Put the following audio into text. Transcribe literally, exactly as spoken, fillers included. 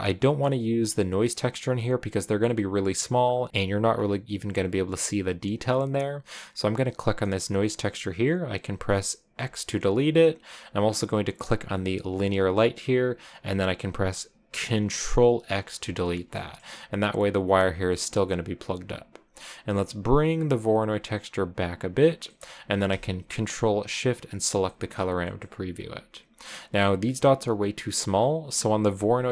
I don't want to use the noise texture in here because they're going to be really small and you're not really even going to be able to see the detail in there. So I'm going to click on this noise texture here. I can press X to delete it. I'm also going to click on the linear light here, and then I can press Control X to delete that. And that way the wire here is still going to be plugged up. And let's bring the Voronoi texture back a bit, and then I can Control Shift and select the color ramp to preview it. Now these dots are way too small, so on the Voronoi